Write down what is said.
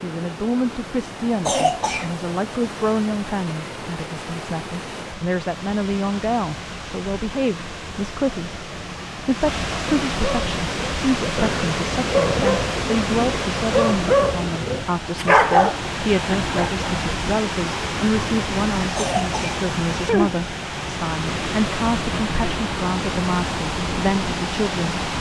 He's an adornment to Christianity, and has a likely grown young family, added Mr. McSnagley. And there's that mannerly young gal, so well behaved, Miss Cliffy. In fact, Cliffy's perfection seems to affect him to such an extent that he dwelt for several minutes upon them. After Smith's death, he addressed letters to his relatives, and received one answer from Mr. Cliff and Mrs. Mother, signed, and cast a compassionate glance at the master, then at the children.